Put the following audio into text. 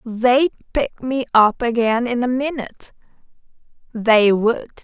they'd pick me up again in a minute. They would.